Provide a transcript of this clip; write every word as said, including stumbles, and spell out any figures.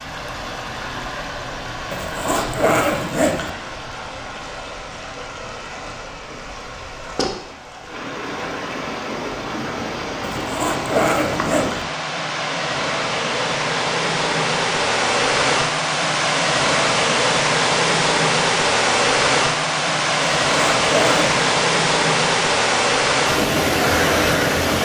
(no speech)